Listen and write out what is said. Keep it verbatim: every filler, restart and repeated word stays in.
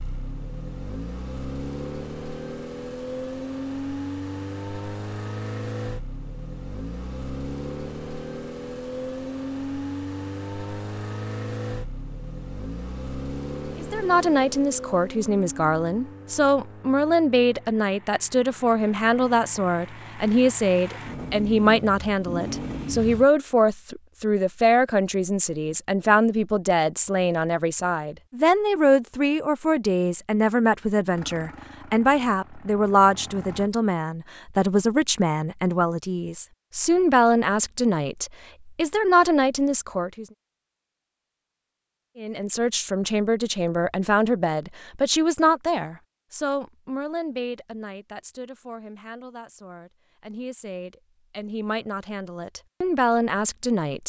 Is there not a knight in this court whose name is Garlon? So Merlin bade a knight that stood afore him handle that sword, and he essayed, and he might not handle it. So he rode forth th- through the fair countries and cities, and found the people dead, slain on every side. Then they rode three or four days, and never met with adventure, and by hap they were lodged with a gentle man, that was a rich man, and well at ease. Soon Balin asked a knight, Is there not a knight in this court whose in and searched from chamber to chamber, and found her bed, but she was not there. So Merlin bade a knight that stood afore him handle that sword, and he essayed, and he might not handle it. Then Balin asked a knight,